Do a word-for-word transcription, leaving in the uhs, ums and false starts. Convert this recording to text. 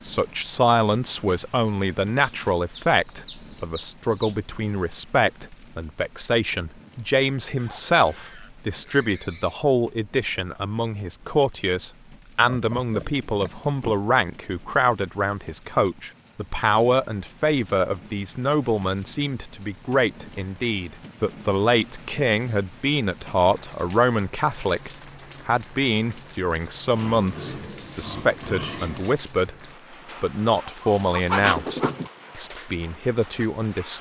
Such silence was only the natural effect of a struggle between respect and vexation. James himself distributed the whole edition among his courtiers, and among the people of humbler rank who crowded round his coach. The power and favour of these noblemen seemed to be great indeed. That the late King had been at heart a Roman Catholic had been, during some months, suspected and whispered, but not formally announced. Being hitherto undiscovered